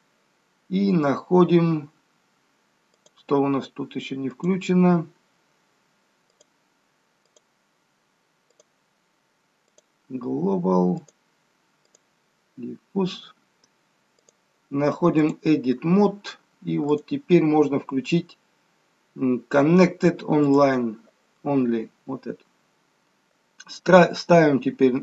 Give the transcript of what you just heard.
И находим, что у нас тут еще не включено. Global. Diffuse. Находим Edit Mode. И вот теперь можно включить Connected Online Only. Вот это. Ставим теперь